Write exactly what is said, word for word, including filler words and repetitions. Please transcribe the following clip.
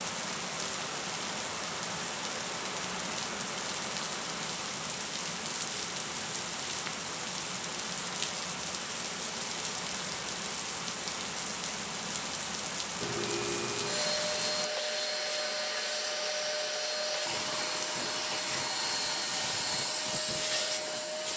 (no speech)